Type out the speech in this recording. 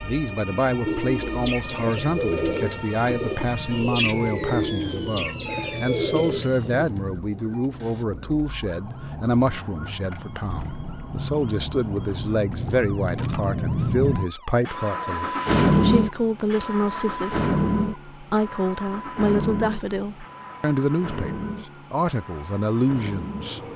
These, by the by, were placed almost horizontally to catch the eye of the passing monorail passengers above, and so served admirably to roof over a tool shed and a mushroom shed for Tom. The soldier stood with his legs very wide apart and filled his pipe thoughtfully. She's called the Little Narcissus. I called her my Little Daffodil. Turned to the newspapers, articles and allusions.